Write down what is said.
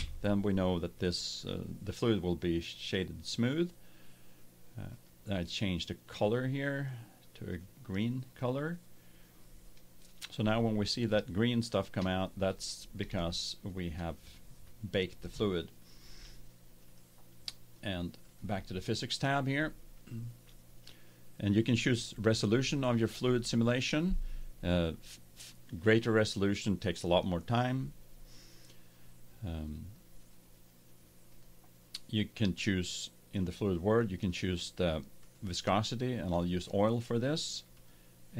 then we know that this the fluid will be shaded smooth. Then I change the color here to a green color. So now when we see that green stuff come out, that's because we have baked the fluid. And back to the physics tab here. And you can choose resolution of your fluid simulation. Greater resolution takes a lot more time. You can choose in the fluid world, you can choose the viscosity, and I'll use oil for this.